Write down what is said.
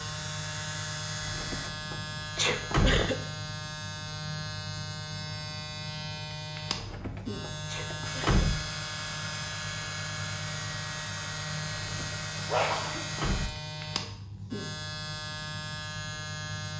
(no speech)